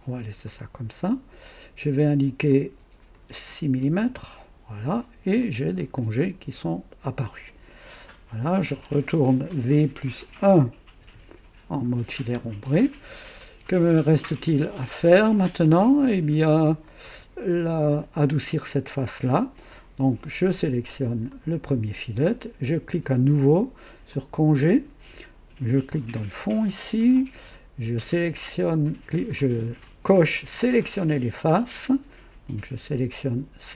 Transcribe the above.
On va laisser ça comme ça. Je vais indiquer 6 mm. Voilà. Et j'ai des congés qui sont apparus. Voilà. Je retourne V plus 1 en mode filaire ombré. Que me reste-t-il à faire maintenant? Eh bien, adoucir cette face-là. Donc, je sélectionne le premier filet. Je clique à nouveau sur congé. Je clique dans le fond ici. Je sélectionne, je coche sélectionner les faces. Donc, je sélectionne